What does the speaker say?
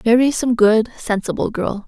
Marry some good, sensible girl.